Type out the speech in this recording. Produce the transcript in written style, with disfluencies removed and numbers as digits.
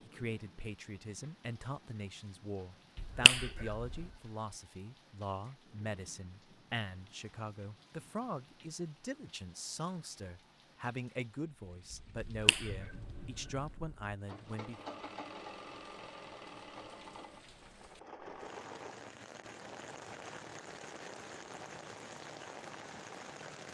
He created patriotism and taught the nation's war, founded theology, philosophy, law, medicine, and Chicago. The frog is a diligent songster, having a good voice but no ear. Each dropped one eyelid when